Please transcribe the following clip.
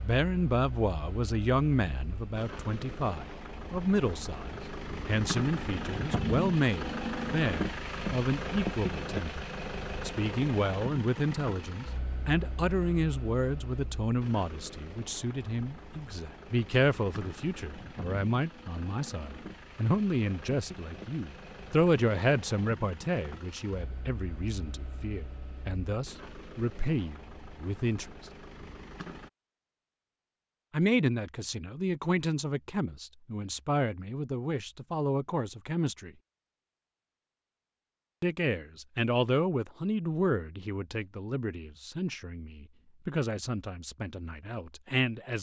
Baron Bavois was a young man of about 25, of middle size, handsome in features, well-made, fair, of an equable temper, speaking well and with intelligence, and uttering his words with a tone of modesty which suited him exactly. "Be careful for the future, or I might, on my side, and only in jest like you, throw at your head some repartee which you have every reason to fear, and thus repay you with interest." I made in that casino the acquaintance of a chemist who inspired me with the wish to follow a course of chemistry. Dick Ayres, and although with honeyed word he would take the liberty of censuring me because I sometimes spent a night out, and as